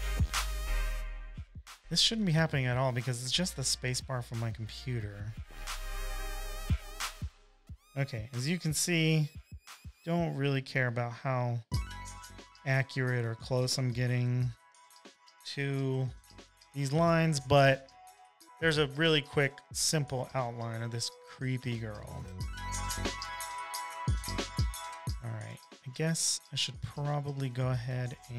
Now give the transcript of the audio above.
This shouldn't be happening at all because it's just the spacebar from my computer. Okay, as you can see, don't really care about how accurate or close I'm getting to these lines, but there's a really quick, simple outline of this creepy girl. All right, I guess I should probably go ahead